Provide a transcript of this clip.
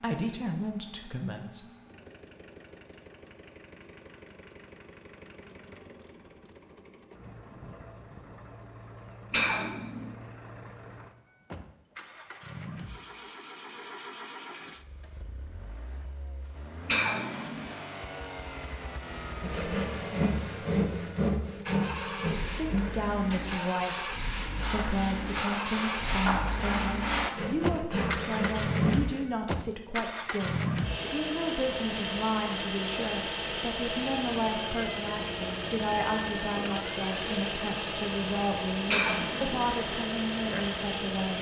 I determined to commence. Sit down, Mr. White, replied the captain somewhat sternly. You will capsize us if you do not sit quite still. It is no business of mine, to be sure, but with none the less pertinacity did I occupy myself in attempts to resolve the enigma. The thought of coming here in such a way